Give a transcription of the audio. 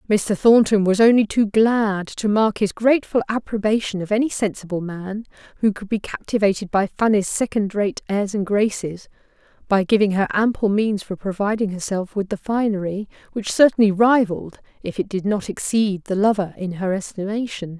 Mr. Thornton was only too glad to mark his grateful approbation of any sensible man who could be captivated by Fanny's second-rate airs and graces, by giving her ample means for providing herself with the finery which certainly rivalled, if it did not exceed, the lover in her estimation.